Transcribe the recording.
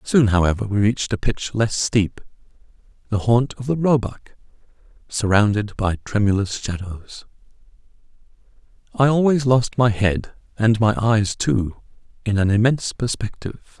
Soon, however, we reached a pitch less steep, the haunt of the roebuck, surrounded by tremulous shadows. I always lost my head, and my eyes too, in an immense perspective.